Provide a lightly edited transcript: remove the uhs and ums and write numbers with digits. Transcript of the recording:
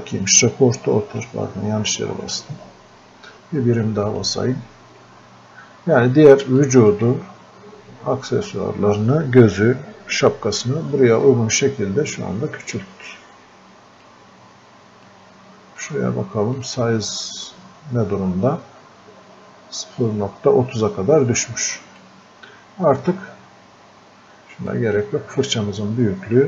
Bakayım, Şaporta Otter, pardon yanlış yere bastım. Bir birim daha basayım. Yani diğer vücudu, aksesuarlarını, gözü, şapkasını buraya uygun şekilde şu anda küçülttü. Şuraya bakalım, size ne durumda? 0.30'a kadar düşmüş. Artık şuna gerek yok. Fırçamızın büyüklüğü